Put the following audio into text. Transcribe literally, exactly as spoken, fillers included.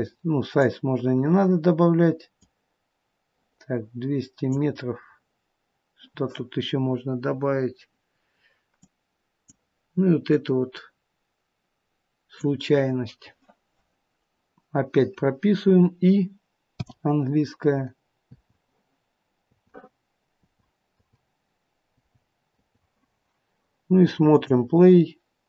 Ну, сайз можно не надо добавлять. Так, двести метров. Что тут еще можно добавить? Ну и вот эту вот случайность. Опять прописываем и английское. Ну и смотрим play.